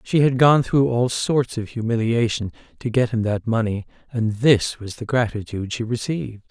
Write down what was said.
She had gone through all sorts of humiliation to get him that money, and this was the gratitude she received.